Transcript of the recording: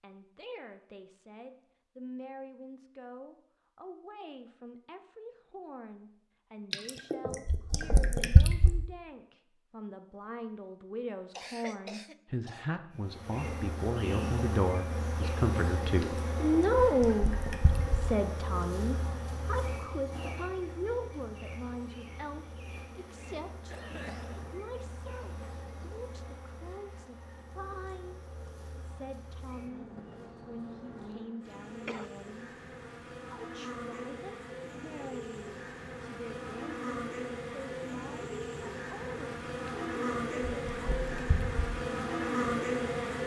And there, they said, the merry winds go away from every horn, and they shall clear the mildew dank from the blind old widow's corn. His hat was off before he opened the door, his comforter too. No, said Tommy, I couldn't find no word that rhymes with elf, except myself. Won't the clouds look fine? Said Tommy when he came down in the morning. I'll try the merry to their dancing in the first night.